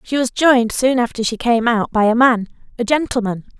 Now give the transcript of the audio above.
She was joined soon after she came out by a man, a gentleman,